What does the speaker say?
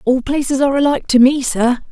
All places are alike to me, sir.